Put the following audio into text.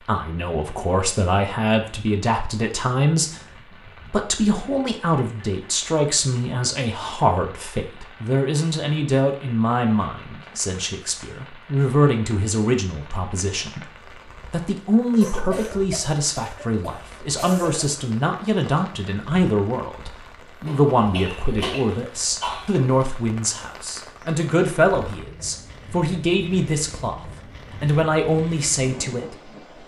I know, of course, that I have to be adapted at times, but to be wholly out of date strikes me as a hard fate. There isn't any doubt in my mind, said Shakespeare, reverting to his original proposition, that the only perfectly satisfactory life is under a system not yet adopted in either world, the one we have quitted or this, to the North Wind's house. And a good fellow he is, for he gave me this cloth, and when I only say to it,